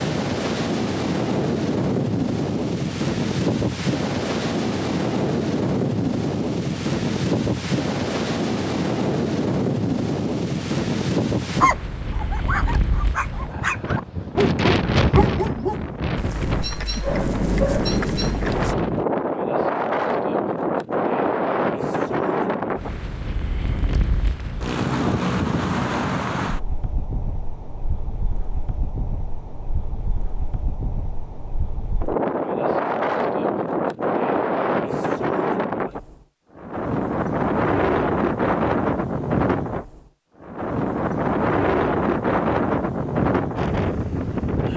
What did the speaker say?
(no speech)